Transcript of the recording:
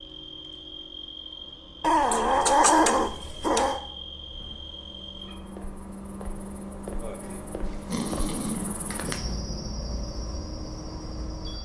(no speech)